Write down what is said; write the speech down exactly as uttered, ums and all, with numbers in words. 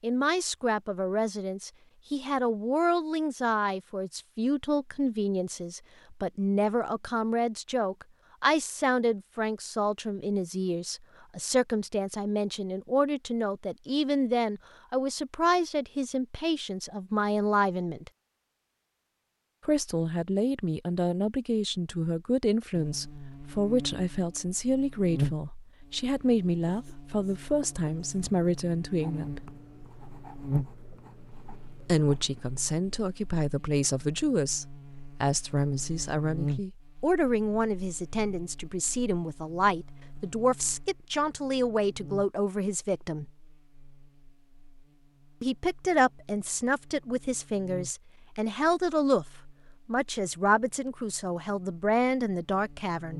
In my scrap of a residence, he had a worldling's eye for its futile conveniences, but never a comrade's joke. I sounded Frank Saltram in his ears, a circumstance I mention in order to note that even then I was surprised at his impatience of my enlivenment. Crystal had laid me under an obligation to her good influence, for which I felt sincerely grateful. She had made me laugh for the first time since my return to England. "And would she consent to occupy the place of a Jewess?" asked Rameses ironically. Ordering one of his attendants to precede him with a light, the dwarf skipped jauntily away to gloat over his victim. He picked it up and snuffed it with his fingers, and held it aloof, much as Robinson Crusoe held the brand in the dark cavern.